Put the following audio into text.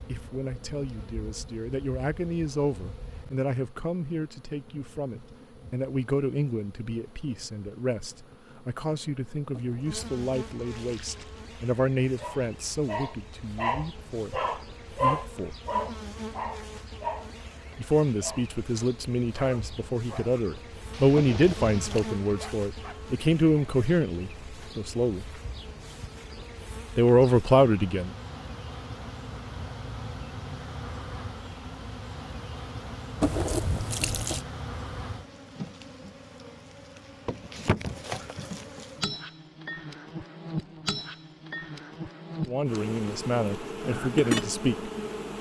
If when I tell you, dearest dear, that your agony is over, and that I have come here to take you from it, and that we go to England to be at peace and at rest, I cause you to think of your useful life laid waste, and of our native France so wicked to you. Weep for it. Weep for it. He formed this speech with his lips many times before he could utter it, but when he did find spoken words for it, it came to him coherently, though slowly. They were overclouded again. Wandering in this manner, and forgetting to speak.